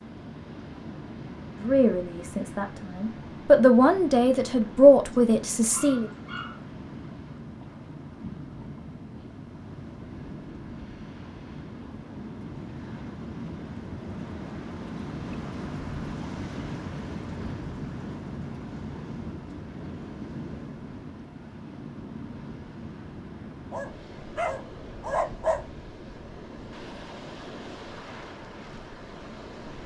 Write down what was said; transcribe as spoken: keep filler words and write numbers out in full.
drearily since that time. But the one day that had brought with it Cecilia...